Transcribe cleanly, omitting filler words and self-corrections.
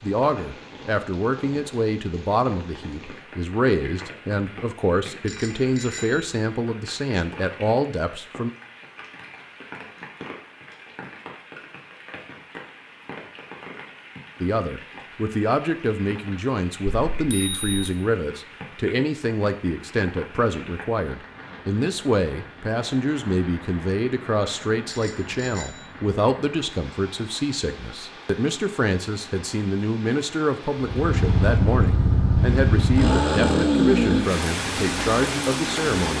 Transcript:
The auger, after working its way to the bottom of the heap, is raised, and, of course, it contains a fair sample of the sand at all depths from the other, with the object of making joints without the need for using rivets to anything like the extent at present required. In this way, passengers may be conveyed across straits like the Channel without the discomforts of seasickness. That Mr. Francis had seen the new Minister of Public Worship that morning and had received a definite commission from him to take charge of the ceremony